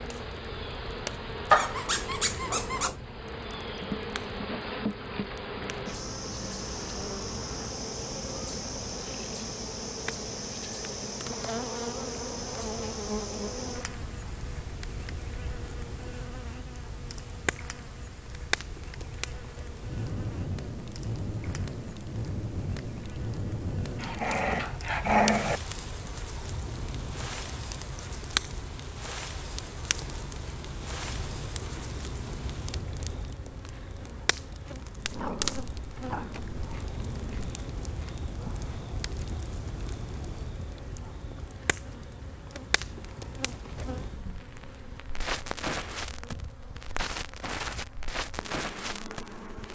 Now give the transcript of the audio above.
(no speech)